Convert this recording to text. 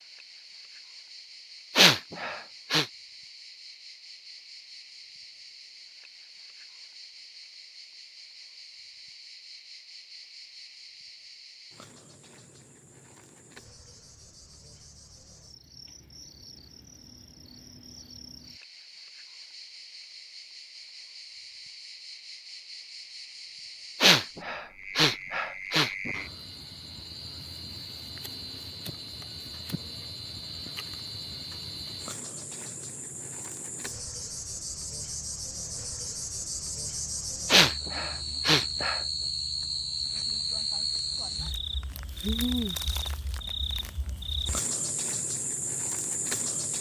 (no speech)